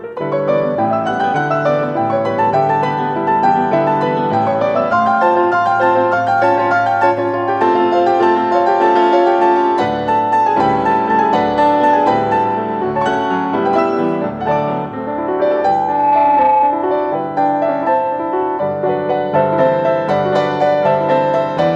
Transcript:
(no speech)